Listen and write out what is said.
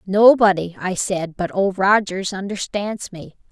"Nobody," I said, "but Old Rogers understands me."